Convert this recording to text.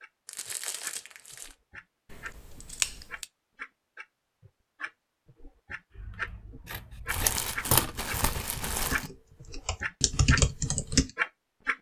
(no speech)